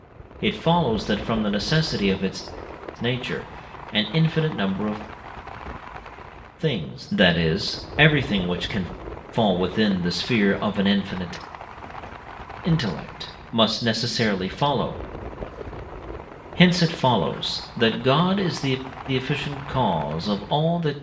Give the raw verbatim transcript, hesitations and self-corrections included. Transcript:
It follows that from the necessity of its nature, an infinite number of things, that is, everything which can fall within the sphere of an infinite intellect, must necessarily follow. Hence it follows that God is the, the efficient cause of all that